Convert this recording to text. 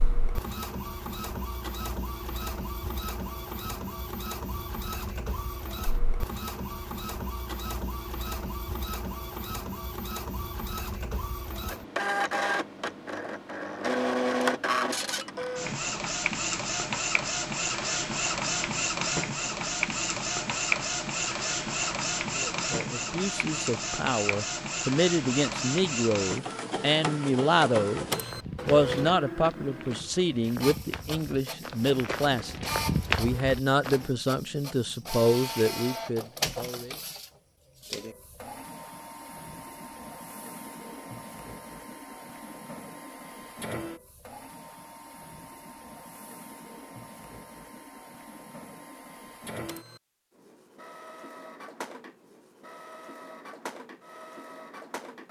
Abuses of power committed against Negroes and mulattoes was not a popular proceeding with the English middle classes. We had not the presumption to suppose that we could tolerate it.